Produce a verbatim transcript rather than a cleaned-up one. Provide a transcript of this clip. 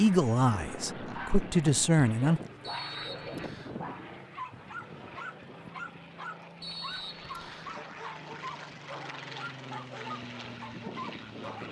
eagle eyes, quick to discern and un